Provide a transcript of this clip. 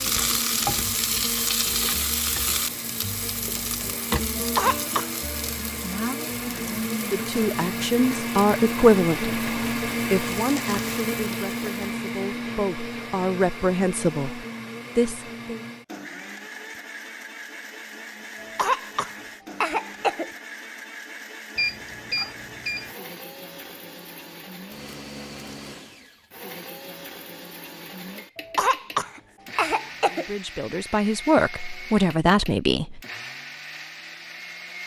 Now, the two actions are equivalent. If one action is reprehensible, both are reprehensible. This bridge builders by his work, whatever that may be.